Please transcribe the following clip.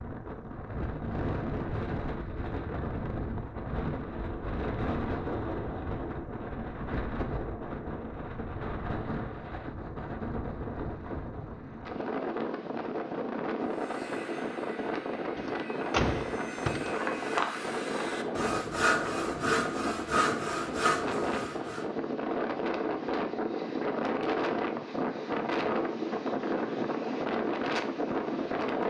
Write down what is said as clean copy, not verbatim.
(no speech)